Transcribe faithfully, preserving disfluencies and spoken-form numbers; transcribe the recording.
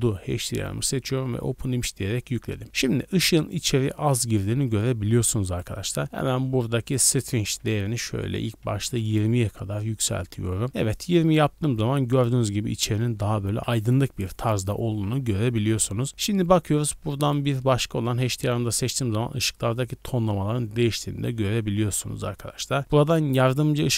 H D R M'ı seçiyorum ve Open Image diyerek yükledim. Şimdi ışığın içeri az girdiğini görebiliyorsunuz arkadaşlar. Hemen buradaki string değerini şöyle ilk başta yirmiye kadar yükseltiyorum. Evet, yirmi yaptığım zaman gördüğünüz gibi içerinin daha böyle aydınlık bir tarzda olduğunu görebiliyorsunuz. Şimdi bakıyoruz, buradan bir başka olan H D R M'da seçtiğim zaman ışıklardaki tonlamaların değiştiğini de görebiliyorsunuz arkadaşlar. Buradan yardımcı ışık